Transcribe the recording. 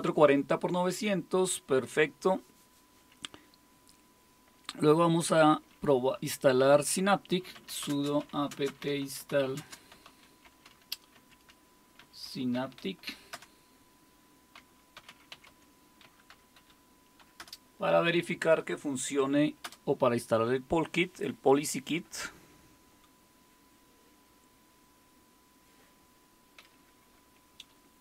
440 por 900, perfecto. Luego vamos a instalar Synaptic, sudo apt install Synaptic para verificar que funcione, o para instalar el Polkit, el Policy Kit.